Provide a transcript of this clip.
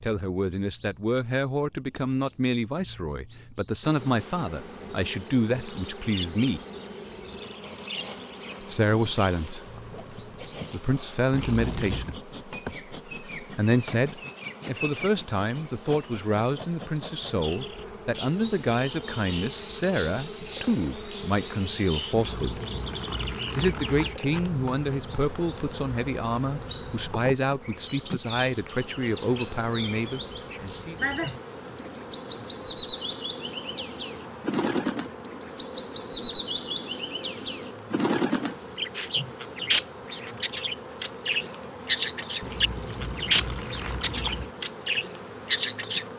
Tell her worthiness that were Herhor to become not merely viceroy, but the son of my father, I should do that which pleases me. Sarah was silent. The prince fell into meditation, and then said, and for the first time the thought was roused in the prince's soul that under the guise of kindness Sarah, too, might conceal falsehood. Is it the great king who under his purple puts on heavy armor, who spies out with sleepless eye the treachery of overpowering neighbors?